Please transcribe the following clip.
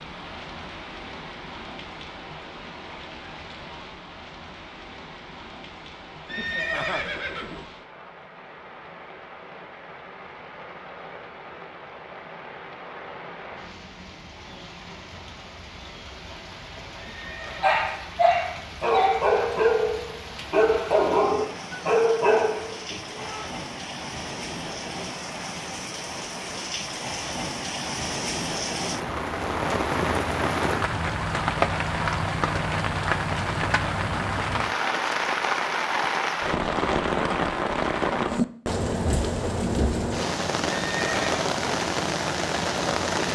(no speech)